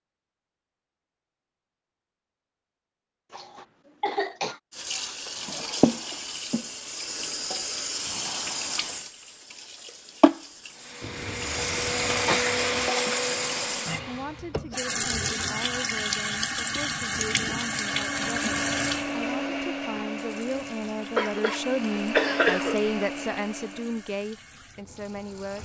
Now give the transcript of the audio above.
I wanted to get acquainted all over again, but horses gave me on him altogether. I wanted to find the real Anna the letter showed me, by saying that Sir Ensor Doone gave, in so many words,